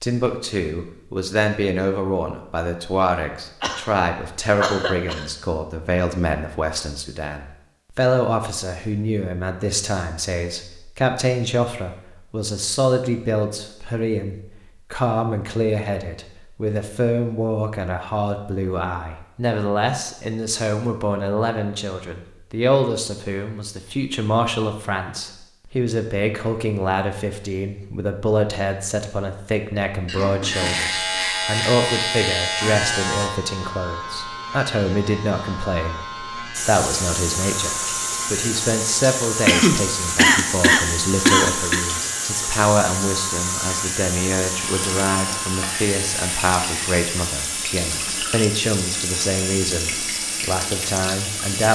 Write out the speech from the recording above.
Timbuktu was then being overrun by the Tuaregs, a tribe of terrible brigands called the Veiled Men of Western Sudan. Fellow officer who knew him at this time says, Captain Joffre was a solidly built Parian, calm and clear-headed, with a firm walk and a hard blue eye. Nevertheless, in this home were born 11 children, the oldest of whom was the future Marshal of France. He was a big, hulking lad of 15, with a bullet head set upon a thick neck and broad shoulders, an awkward figure dressed in ill-fitting clothes. At home he did not complain. That was not his nature, but he spent several days pacing back and forth in his little upper room. His power and wisdom as the demiurge were derived from the fierce and powerful Great Mother, Tiamat. Many chums for the same reason, lack of time, and doubt